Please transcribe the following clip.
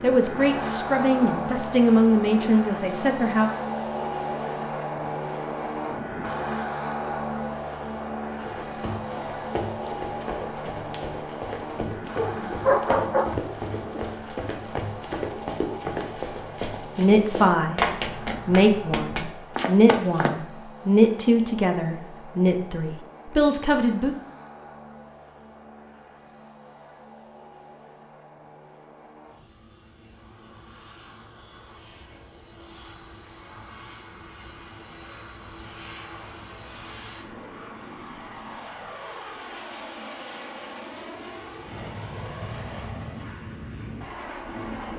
There was great scrubbing and dusting among the matrons as they set their house. Knit 5, make 1, knit 1, knit 2 together, knit 3. Bill's coveted boot.